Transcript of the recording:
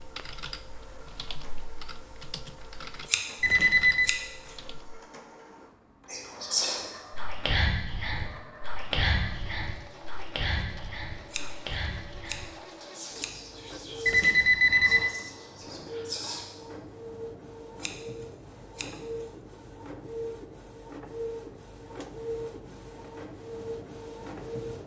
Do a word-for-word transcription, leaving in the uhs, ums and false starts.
(no speech)